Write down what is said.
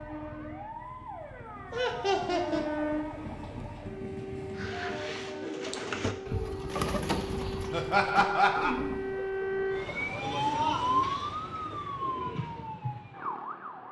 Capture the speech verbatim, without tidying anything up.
(no speech)